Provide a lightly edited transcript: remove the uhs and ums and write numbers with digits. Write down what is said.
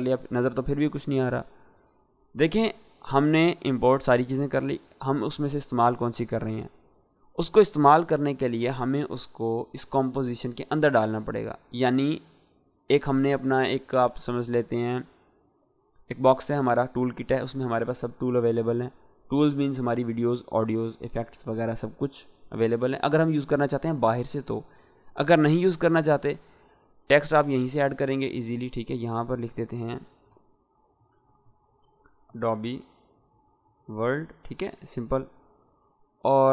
लिया, नज़र तो फिर भी कुछ नहीं आ रहा। देखें हमने इंपोर्ट सारी चीज़ें कर ली, हम उसमें से इस्तेमाल कौन सी कर रहे हैं, उसको इस्तेमाल करने के लिए हमें उसको इस कॉम्पोजिशन के अंदर डालना पड़ेगा। यानी एक हमने अपना एक आप समझ लेते हैं एक बॉक्स है हमारा, टूल किट है, उसमें हमारे पास सब टूल अवेलेबल हैं। टूल्स मीन्स हमारी वीडियोस, ऑडियोज़, इफ़ेक्ट्स वगैरह सब कुछ अवेलेबल है। अगर हम यूज़ करना चाहते हैं बाहर से तो, अगर नहीं यूज़ करना चाहते टेक्स्ट आप यहीं से ऐड करेंगे इजीली, ठीक है। यहाँ पर लिख देते हैं Adobe वर्ल्ड, ठीक है, सिंपल। और